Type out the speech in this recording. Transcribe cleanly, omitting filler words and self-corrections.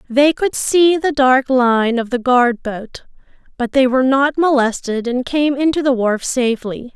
They could see the dark line of the guard boat, but they were not molested and came into the wharf safely.